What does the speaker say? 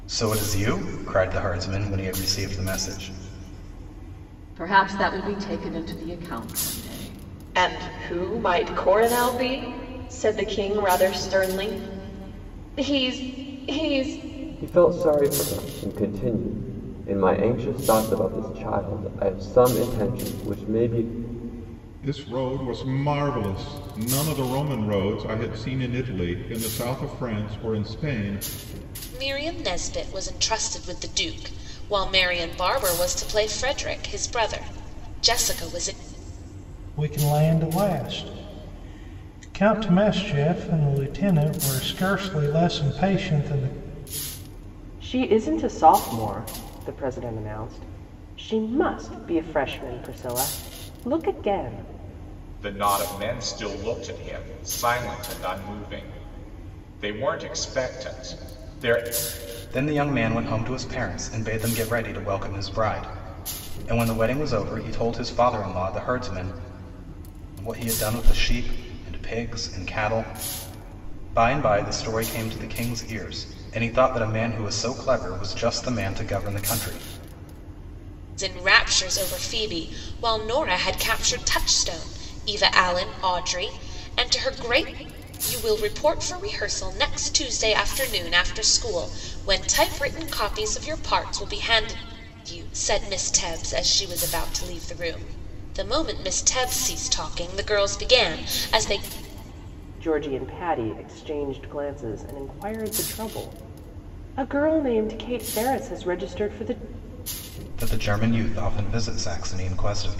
"So it is you?" cried the herdsman when he had received the message. "Perhaps that will be taken into the account someday." "And who might Coronel be?" said the king rather sternly. He felt sorry for her and continued, "In my anxious thoughts about this child, I have some intention which may be..." This road was marvelous. None of the Roman roads I had seen in Italy, in the south of France, or in Spain. Miriam Nesbit was entrusted with the Duke, while Marion Barber was to play Frederick, his brother. Jessica was in... We can land at last. Count Timascheff and the lieutenant were scarcely less impatient than the... "She isn't a sophomore," the president announced. "She must be a freshman, Priscilla. Look again." The knot of men still looked at him, silent and unmoving. They weren't expectant. Then the young man went home to his parents and bade them get ready to welcome his bride. And when the wedding was over, he told his father-in-law, the herdsman, what he had done with the sheep and pigs and cattle. By and by the story came to the king's ears, and he thought that a man who was so clever was just the man to govern the country. In raptures over Phoebe, while Nora had captured Touchstone, Eva Allen, Audrey, and to her great... You will report for rehearsal next Tuesday afternoon after school, when typewritten copies of your parts will be handed to you, said Miss Tebbs as she was about to leave the room. The moment Miss Tebbs ceased talking, the girls began, as they... Georgie and Patty exchanged glances and inquired the trouble. "A girl named Kate Ferris has registered for the..." That the German youth often visit Saxony in quest of